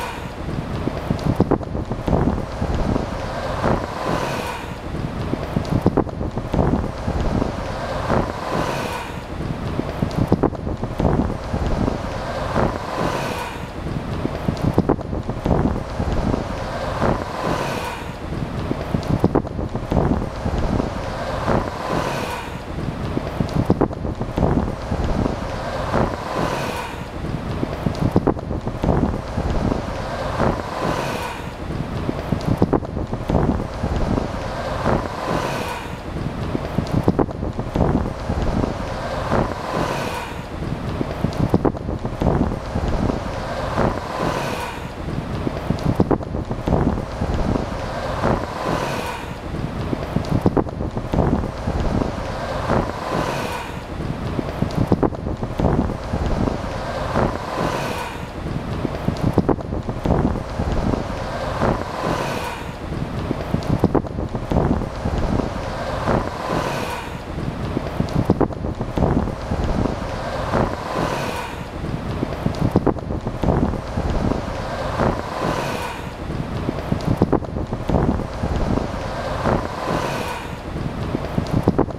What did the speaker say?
(no speech)